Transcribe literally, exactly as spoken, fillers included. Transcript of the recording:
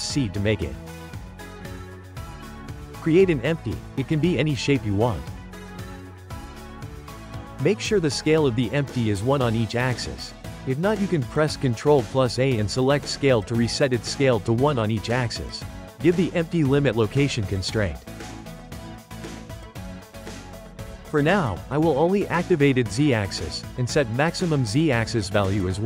seed to make it. Create an empty, it can be any shape you want. Make sure the scale of the empty is one on each axis. If not, you can press control plus A and select scale to reset its scale to one on each axis. Give the empty limit location constraint. For now, I will only activate its z-axis, and set maximum z-axis value as